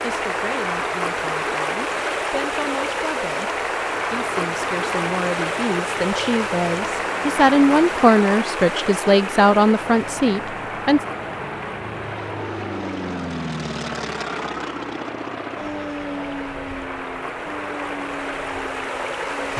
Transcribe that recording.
Mr. Gray might be inclined, bent almost rubbing. He seemed scarcely more at his ease than she was. He sat in one corner, stretched his legs out on the front seat, and